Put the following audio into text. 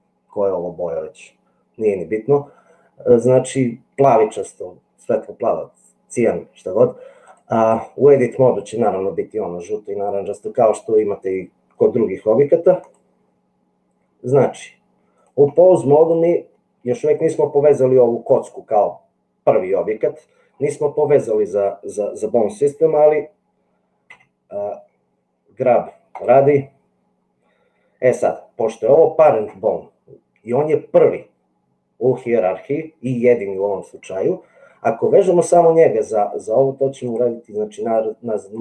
ko je ovo boja već, nije ni bitno. Znači, plavičasto, svetlo plavac, cijan, šta god. U edit modu će naravno biti ono žuto i naranđasto, kao što imate i kod drugih objekata. Znači, u pose modu mi još uvijek nismo povezali ovu kocku kao prvi objekat, nismo povezali za bone system, ali grab radi. Sad, pošto je ovo parent bone i on je prvi u hijerarhiji i jedini u ovom slučaju, ako vežemo samo njega za ovo, to ćemo uraditi, znači